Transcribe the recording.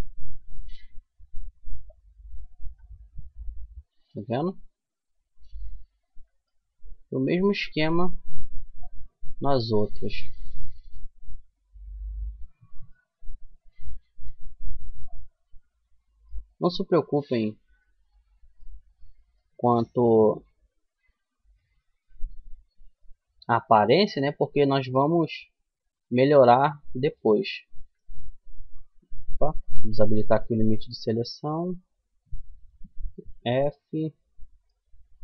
Tá vendo? O mesmo esquema nas outras. Não se preocupem quanto a aparência, né? Porque nós vamos melhorar depois. Opa, deixa eu desabilitar aqui o limite de seleção. F.